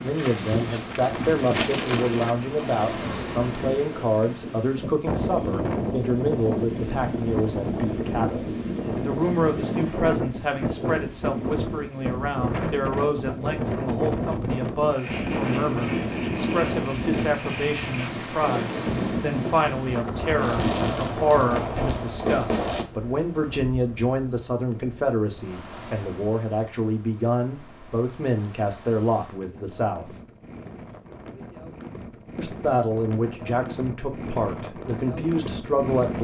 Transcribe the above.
Many of them had stacked their muskets and were lounging about, some playing cards, others cooking supper, intermingled with the pack mules and beef cattle. And the rumor of this new presence having spread itself whisperingly around, there arose at length from the whole company a buzz or murmur, expressive of disapprobation and surprise, then finally of terror, of horror, and of disgust. But when Virginia joined the Southern Confederacy, and the war had actually begun, both men cast their lot with the South. The first battle in which Jackson took part, the confused struggle at